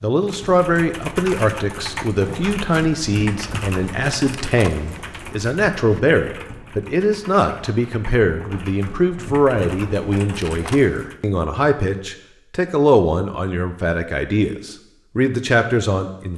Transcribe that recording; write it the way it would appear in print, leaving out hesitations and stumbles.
The little strawberry up in the Arctics with a few tiny seeds and an acid tang is a natural berry, but it is not to be compared with the improved variety that we enjoy here. On a high pitch, take a low one on your emphatic ideas. Read the chapters on